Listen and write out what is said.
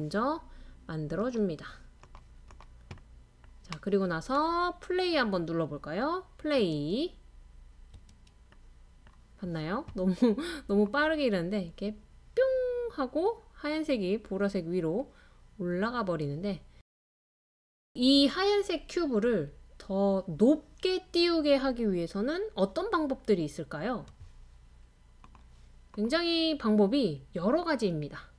먼저 만들어줍니다. 자, 그리고 나서 플레이 한번 눌러볼까요? 플레이. 봤나요? 너무 빠르게 이러는데 이렇게 뿅 하고 하얀색이 보라색 위로 올라가 버리는데, 이 하얀색 큐브를 더 높게 띄우게 하기 위해서는 어떤 방법들이 있을까요? 굉장히 방법이 여러 가지입니다.